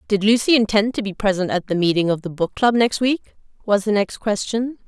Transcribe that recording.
Did Lucy intend to be present at the meeting of the book club next week? Was the next question.